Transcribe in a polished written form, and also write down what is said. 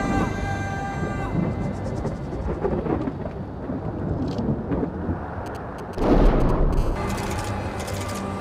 (no speech)